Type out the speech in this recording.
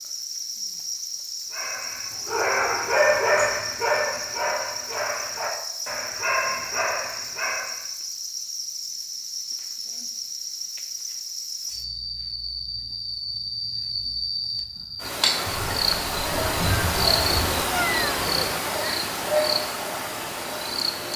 (no speech)